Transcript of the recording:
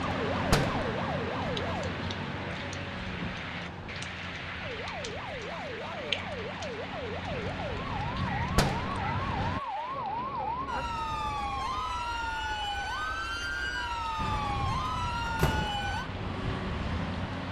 (no speech)